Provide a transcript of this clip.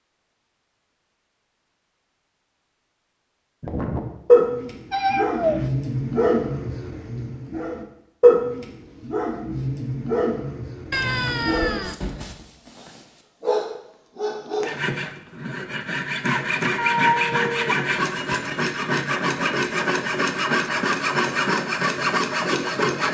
(no speech)